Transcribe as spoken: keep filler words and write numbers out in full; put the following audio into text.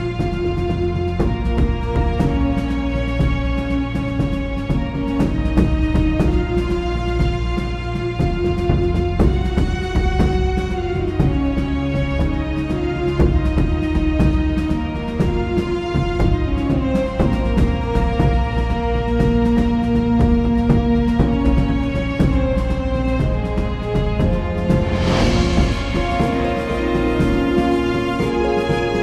(no speech)